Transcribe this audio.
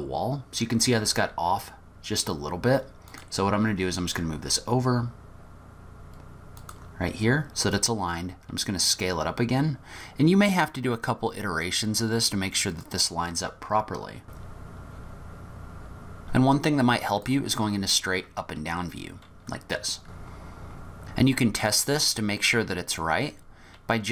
the wall. So you can see how this got off just a little bit. So what I'm going to do is I'm just going to move this over right here so that it's aligned. I'm just going to scale it up again. And you may have to do a couple iterations of this to make sure that this lines up properly. And one thing that might help you is going into straight up and down view like this. And you can test this to make sure that it's right by